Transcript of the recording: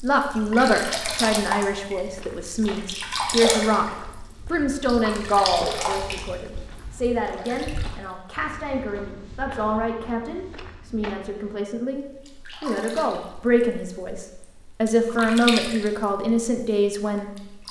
"Luck, you lubber!" cried an Irish voice that was Smede's. "Here's the rock." "Brimstone and gall," voice reported. "Say that again, and I'll cast anchor in you." "That's all right, Captain," Smede answered complacently. "We let her go," break in his voice, as if for a moment he recalled innocent days when,